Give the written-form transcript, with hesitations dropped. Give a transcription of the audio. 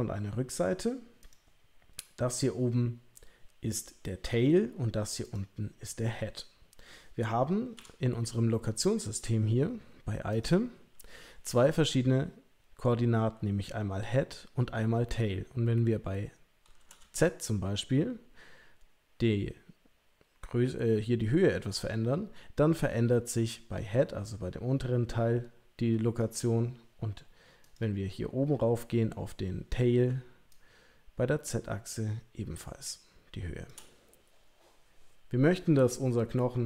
und eine Rückseite. Das hier oben ist der Tail und das hier unten ist der Head. Wir haben in unserem Lokationssystem hier bei Item 2 verschiedene Koordinaten, nämlich einmal Head und einmal Tail. Und wenn wir bei Z zum Beispiel hier die Höhe etwas verändern, dann verändert sich bei Head, also bei dem unteren Teil, die Lokation. Und wenn wir hier oben rauf gehen auf den Tail, bei der Z-Achse ebenfalls die Höhe. Wir möchten, dass unser Knochen